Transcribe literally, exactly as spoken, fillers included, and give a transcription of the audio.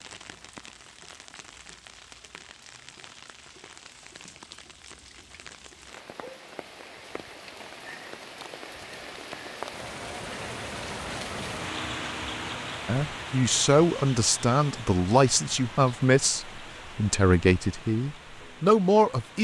Uh, you so understand the license you have, miss? Interrogated he. No more of